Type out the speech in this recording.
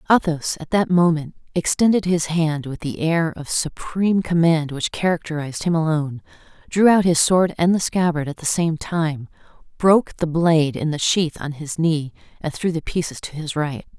Athos, at that moment, extended his hand with the air of supreme command which characterized him alone, drew out his sword and the scabbard at the same time, broke the blade in the sheath on his knee, and threw the pieces to his right.